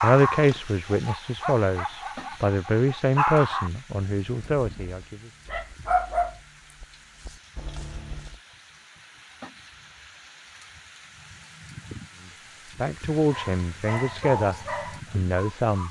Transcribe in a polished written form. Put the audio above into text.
Now the case was witnessed as follows, by the very same person on whose authority I give it. Back towards him, fingers together, and no thumb.